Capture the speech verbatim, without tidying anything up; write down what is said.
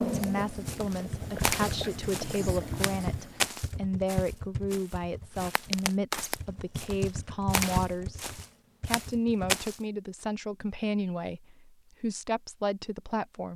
to massive filaments, attached it to a table of granite, and there it grew by itself in the midst of the cave's calm waters. Captain Nemo took me to the central companionway, whose steps led to the platform.